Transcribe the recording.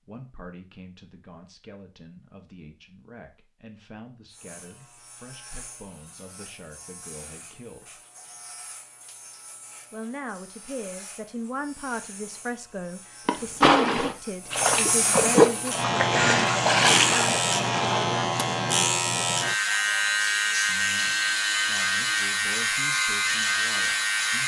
One party came to the gaunt skeleton of the ancient wreck and found the scattered, fresh-cut bones of the shark the girl had killed. Well, now it appears that in one part of this fresco, the scene depicted is this very history. Now, Mr. Borges' wallet